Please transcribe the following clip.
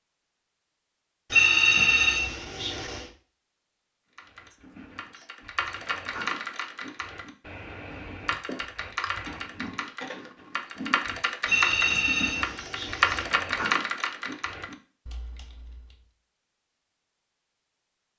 (no speech)